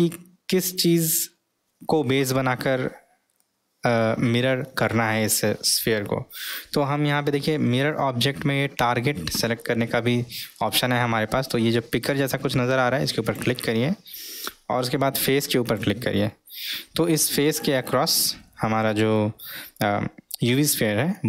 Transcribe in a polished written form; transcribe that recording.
किस चीज़ को बेस बनाकर मिरर करना है इस स्फीयर को। तो हम यहाँ पे देखिए मिरर ऑब्जेक्ट में ये टारगेट सेलेक्ट करने का भी ऑप्शन है हमारे पास। तो ये जो पिकर जैसा कुछ नज़र आ रहा है इसके ऊपर क्लिक करिए और उसके बाद फेस के ऊपर क्लिक करिए। तो इस फेस के अक्रॉस हमारा जो यूवी स्फीयर है